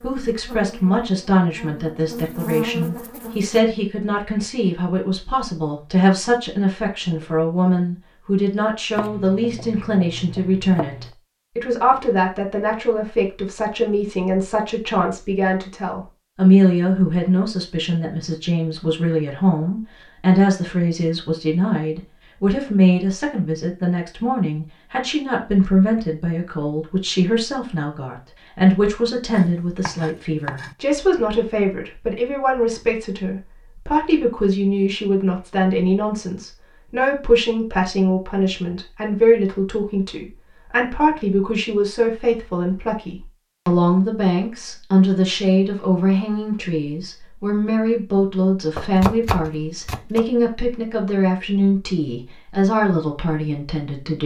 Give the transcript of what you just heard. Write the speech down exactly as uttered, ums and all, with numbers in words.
Booth expressed much astonishment at this declaration. He said he could not conceive how it was possible to have such an affection for a woman who did not show the least inclination to return it. It was after that that the natural effect of such a meeting and such a chance began to tell. Amelia, who had no suspicion that Missus James was really at home, and as the phrase is, was denied, would have made a second visit the next morning, had she not been prevented by a cold which she herself now got, and which was attended with a slight fever. Jess was not a favourite, but everyone respected her, partly because you knew she would not stand any nonsense, no pushing, patting, or punishment, and very little talking to, and partly because she was so faithful and plucky. Along the banks, under the shade of overhanging trees, were merry boatloads of family parties, making a picnic of their afternoon tea, as our little party intended to do.